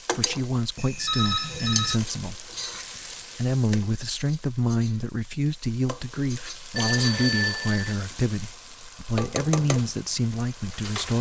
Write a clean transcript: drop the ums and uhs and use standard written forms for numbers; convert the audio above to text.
for she was quite still and insensible, and Emily, with a strength of mind that refused to yield to grief, while any duty required her activity, applied every means that seemed likely to restore